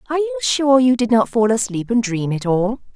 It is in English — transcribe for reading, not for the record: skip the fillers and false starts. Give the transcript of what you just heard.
Are you sure you did not fall asleep and dream it all?